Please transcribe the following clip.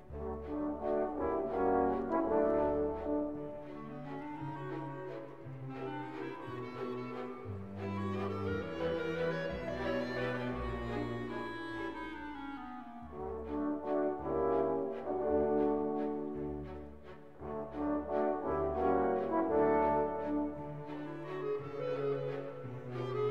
(no speech)